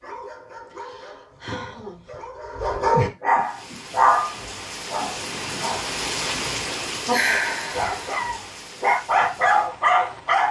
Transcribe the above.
(no speech)